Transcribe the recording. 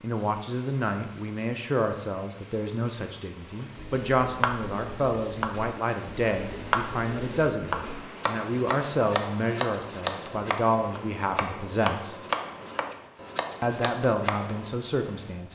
In the watches of the night we may assure ourselves that there is no such dignity, but jostling with our fellows in the white light of day, we find that it does exist, and that we ourselves measure ourselves by the dollars we happen to possess. Had that belt not been so circumstanced,